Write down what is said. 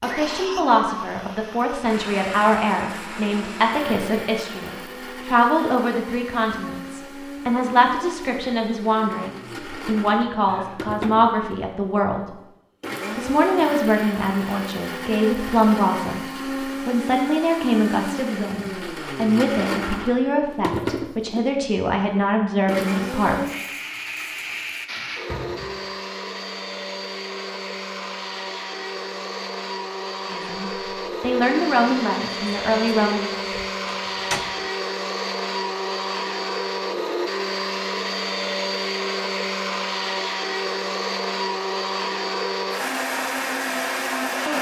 A Christian philosopher of the 4th century of our era, named Ethicus of Istria, traveled over the 3 continents and has left a description of his wandering in what he calls Cosmography of the World. This morning I was working at an orchard gay with plum blossom, when suddenly there came a gust of wind, and with it a peculiar effect which hitherto I had not observed in this park. They learned the Roman letters from the early Roman.